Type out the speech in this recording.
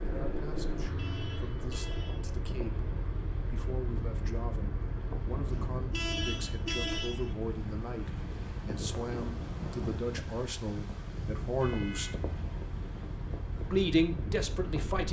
Our passage to the Cape before we left Java, one of the convicts had jumped overboard in the night and swam to the Dutch arsenal at Hornroost. Bleeding, desperately fighting